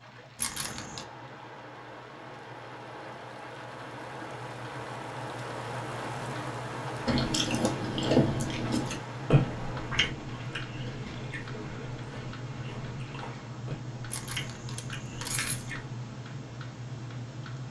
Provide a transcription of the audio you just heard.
(no speech)